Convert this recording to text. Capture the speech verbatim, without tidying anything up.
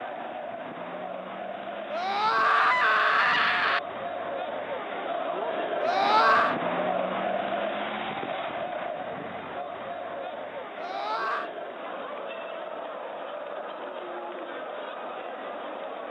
(no speech)